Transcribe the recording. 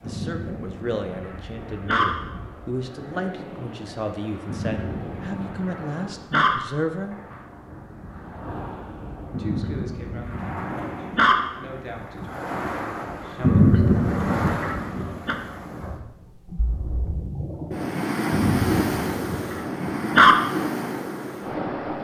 The serpent was really an enchanted maiden, who was delighted when she saw the youth and said, "Have you come at last, my preserver?" Two schoolers came round, no doubt,